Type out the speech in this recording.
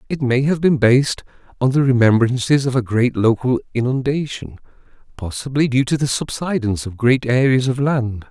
It may have been based on the remembrances of a great local inundation, possibly due to the subsidence of great areas of land.